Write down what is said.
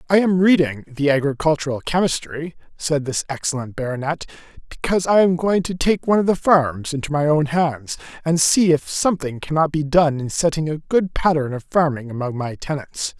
"I am reading the agricultural chemistry," said this excellent baronet, "because I am going to take one of the farms into my own hands, and see if something cannot be done in setting a good pattern of farming among my tenants.